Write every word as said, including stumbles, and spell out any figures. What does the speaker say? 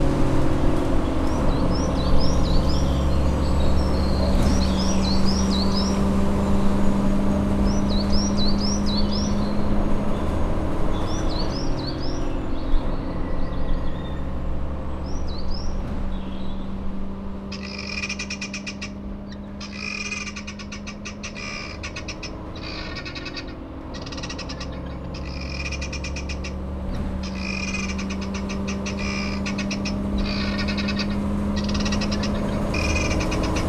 (no speech)